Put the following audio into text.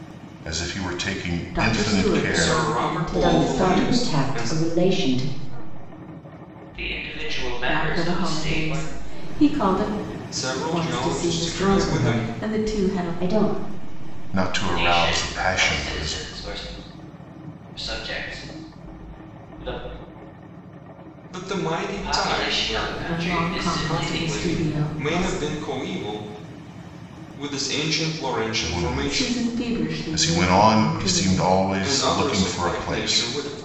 as if he were taking infinite care. Sir Robert will start to attack a relation to the individual members of the state. He called it. Several geologists drove with him, and the two had a... I don't. Not to arouse the passion of his subjects. But the mighty tide may have been coeval with this ancient Laurentian formation. As he went on, he seemed always looking for a place.